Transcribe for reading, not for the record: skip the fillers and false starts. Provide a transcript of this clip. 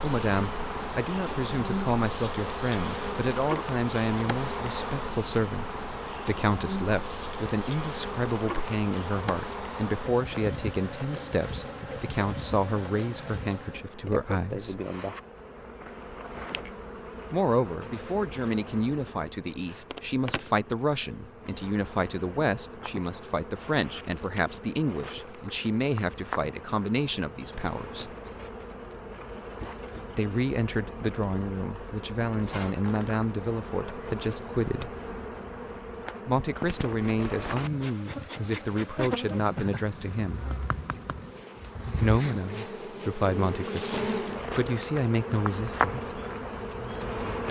Oh, madame, I do not presume to call myself your friend, but at all times I am your most respectful servant." The Countess left, with an indescribable pang in her heart, and before she had taken 10 steps, the Count saw her raise her handkerchief to her eyes. Moreover, before Germany can unify to the east, she must fight the Russian, and to unify to the west, she must fight the French, and perhaps the English, and she may have to fight a combination of these powers. They re-entered the drawing-room, which Valentine and Madame de Villefort had just quitted. Monte Cristo remained as unmoved as if the reproach had not been addressed to him. "No, madame," replied Monte Cristo, "but you see I make no resistance."